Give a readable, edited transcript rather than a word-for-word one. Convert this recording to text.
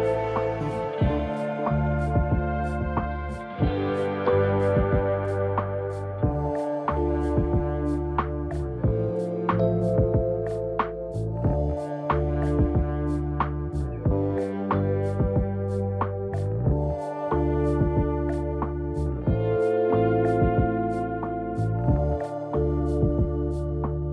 (no speech)